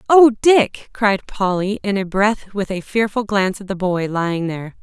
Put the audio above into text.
"Oh, Dick!" cried Polly in a breath with a fearful glance at the boy lying there.